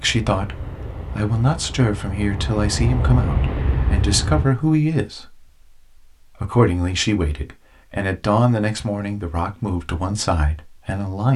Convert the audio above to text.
She thought, "I will not stir from here till I see him come out, and discover who he is." Accordingly she waited, and at dawn the next morning the rock moved to one side, and a lion